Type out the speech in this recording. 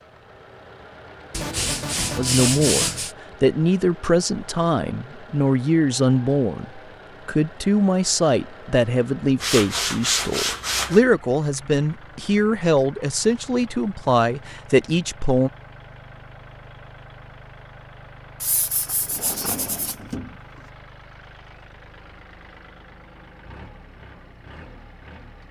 was no more, that neither present time nor years unborn could to my sight that heavenly face restore. Lyrical has been here held essentially to imply that each poem